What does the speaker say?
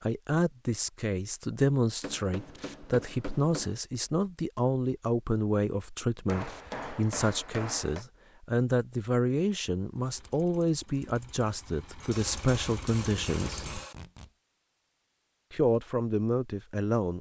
I add this case to demonstrate that hypnosis is not the only open way of treatment in such cases, and that the variation must always be adjusted to the special conditions. Cured from the motive alone